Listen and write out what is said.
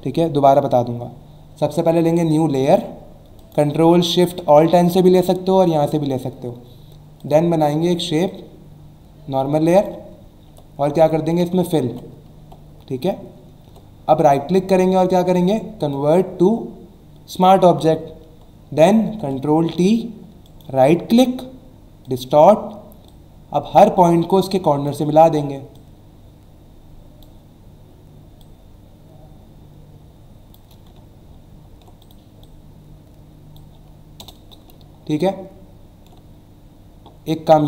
ठीक है, दोबारा बता दूंगा। सबसे पहले लेंगे new layer, control shift alt N से भी ले सकते हो और यहाँ से भी ले सकते हो। देन बनाएंगे एक शेप नॉर्मल लेयर और क्या कर देंगे इसमें फिल, ठीक है। अब राइट क्लिक करेंगे और क्या करेंगे, convert to smart object, then control T, right click, distort. अब हर पॉइंट को इसके कॉर्नर से मिला देंगे, ठीक है। एक काम